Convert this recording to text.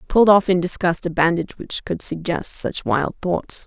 pulled off in disgust a bandage which could suggest such wild thoughts.